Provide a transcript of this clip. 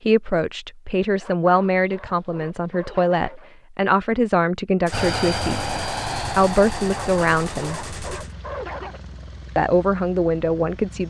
He approached, paid her some well-merited compliments on her toilette, and offered his arm to conduct her to a seat. Albert looked around him. That overhung the window, one could see